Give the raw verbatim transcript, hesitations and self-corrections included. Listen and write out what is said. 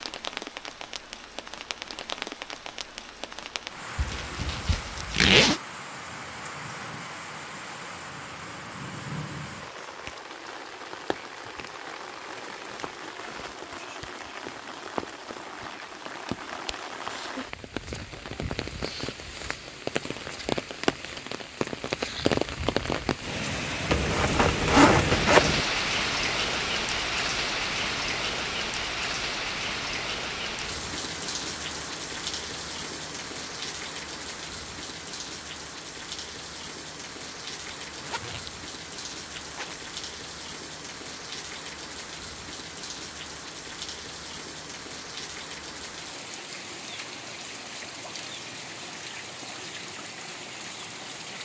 (no speech)